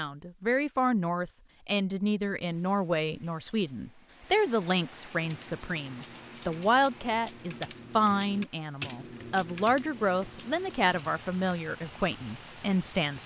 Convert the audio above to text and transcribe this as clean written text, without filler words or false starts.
found very far north and neither in Norway nor Sweden. There the lynx reigns supreme. The wildcat is a fine animal, of larger growth than the cat of our familiar acquaintance, and stands